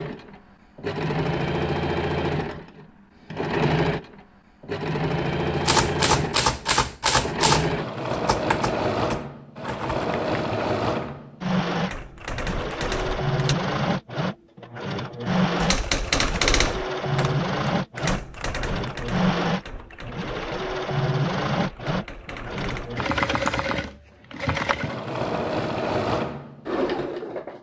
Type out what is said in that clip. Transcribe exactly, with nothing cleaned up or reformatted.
(no speech)